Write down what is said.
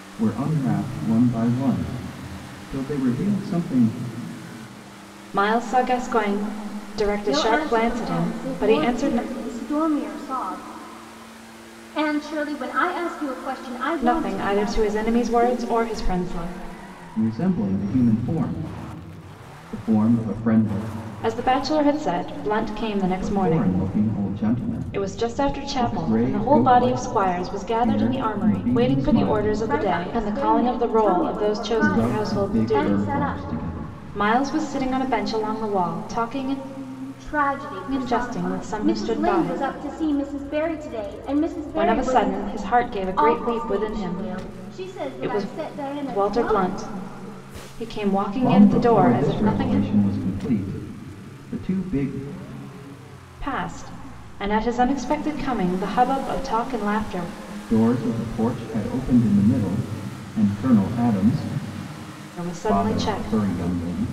were unwrapped one by one, till they revealed something. Miles saw Gascoigne direct a sharp glance at him, but he answered And Shirley, when I ask you a question, I want nothing, either to his enemy's words or his friend's love. Resembling the human form. The form of a friendly. As the bachelor had said, Blunt came the next morning. Foreign-looking old gentleman. It was just after chapel, and the whole body of squires was gathered in the armory, waiting for the orders of the day and the calling of the roll of those chosen for household duties. Miles was sitting on a bench along the wall, talking and jesting with some who stood by. Mrs. Lynde was up to see Mrs. Barry today, and Mrs. Barry when of a sudden his heart gave a great leap within him. It was Walter Blunt. He came walking in at the door as if nothing was complete. The two big passed, and at his unexpected coming, the hubbub of talk and laughter. Doors of the porch had opened in the middle, and Colonel Adams was suddenly checked.